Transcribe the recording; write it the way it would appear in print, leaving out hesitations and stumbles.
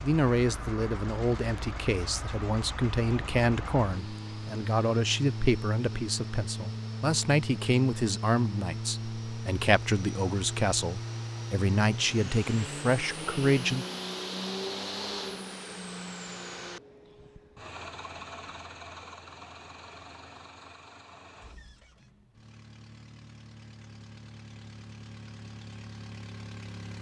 Lena raised the lid of an old empty case that had once contained canned corn and got out a sheet of paper and a piece of pencil. Last night he came with his armed knights and captured the ogre's castle. Every night she had taken fresh courage and